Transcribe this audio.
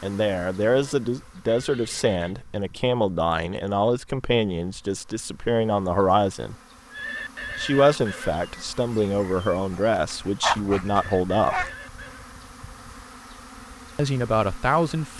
And there is a desert of sand and a camel dying and all his companions just disappearing on the horizon. She was, in fact, stumbling over her own dress, which she would not hold up. Rising about 1,000 feet